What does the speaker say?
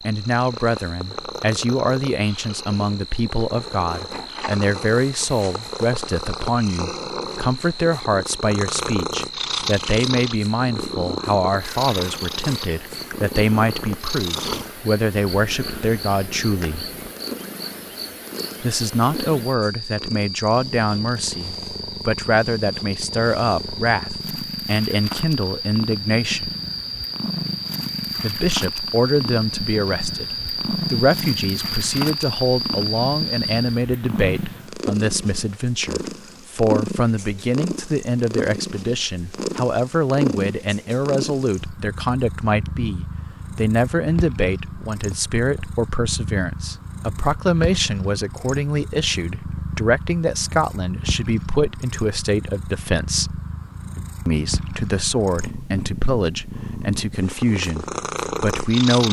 And now, brethren, as you are the ancients among the people of God, and their very soul resteth upon you, comfort their hearts by your speech, that they may be mindful how our fathers were tempted, that they might be proved, whether they worshipped their God truly. This is not a word that may draw down mercy, but rather that may stir up wrath, and enkindle indignation. The bishop ordered them to be arrested. The refugees proceeded to hold a long and animated debate on this misadventure, for from the beginning to the end of their expedition, however languid and irresolute their conduct might be, they never in debate wanted spirit or perseverance. A proclamation was accordingly issued, directing that Scotland should be put into a state of defense, to the sword, and to pillage, and to confusion. But we know